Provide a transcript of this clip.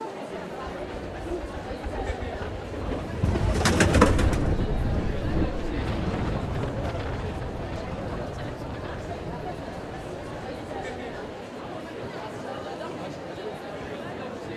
(no speech)